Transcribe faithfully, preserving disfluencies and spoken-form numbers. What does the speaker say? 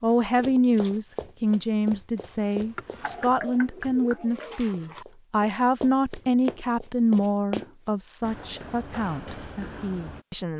"O heavy news," King James did say, "Scotland can witness be, I have not any captain more Of such account as he."